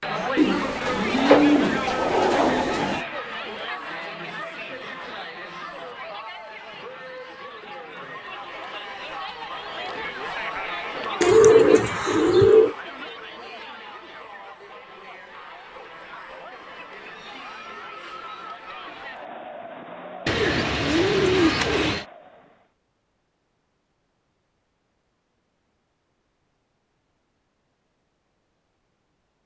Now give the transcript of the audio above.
(no speech)